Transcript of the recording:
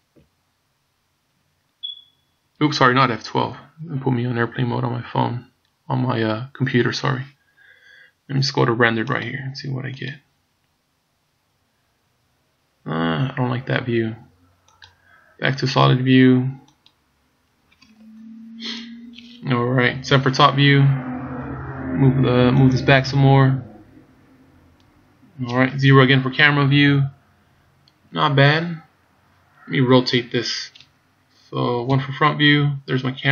Oops, sorry, not F12. It put me on airplane mode on my phone, on my computer, sorry. Let me just go to rendered right here and see what I get. I don't like that view. Back to solid view. Alright, set for top view. Move this back some more. Alright, 0 again for camera view. Not bad. Let me rotate this. So 1 for front view. There's my camera.